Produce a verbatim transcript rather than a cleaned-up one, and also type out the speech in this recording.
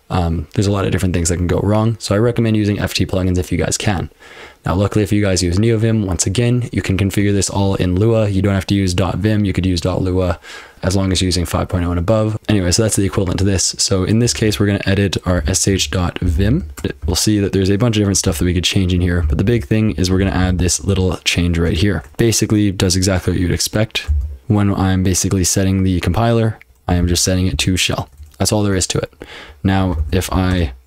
Um, there's a lot of different things that can go wrong. So I recommend using F T plugins if you guys can. Now, luckily, if you guys use NeoVim, once again, you can configure this all in Lua. You don't have to use .vim. You could use .lua as long as you're using five point oh and above. Anyway, so that's the equivalent to this. So in this case, we're going to edit our sh.vim. We'll see that there's a bunch of different stuff that we could change in here. But the big thing is we're going to add this little change right here. Basically does exactly what you'd expect. When I'm basically setting the compiler, I am just setting it to shell. That's all there is to it. Now, if I